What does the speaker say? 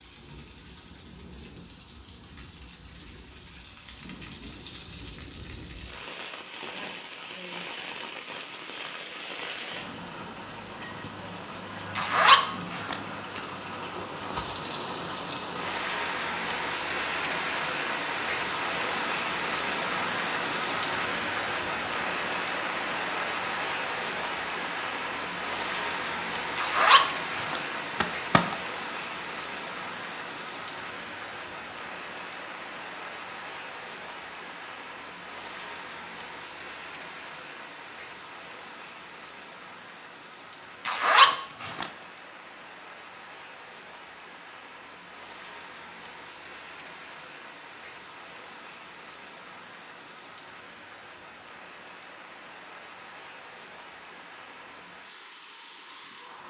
(no speech)